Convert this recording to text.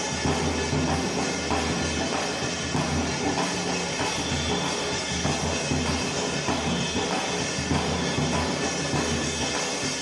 (no speech)